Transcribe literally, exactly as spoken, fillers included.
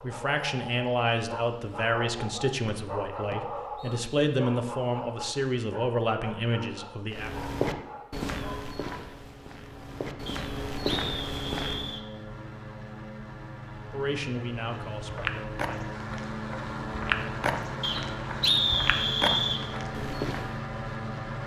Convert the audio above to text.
Refraction analyzed out the various constituents of white light and displayed them in the form of a series of overlapping images of the atom. Operation we now call spectral light.